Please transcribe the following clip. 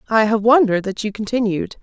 I have wondered that you continued.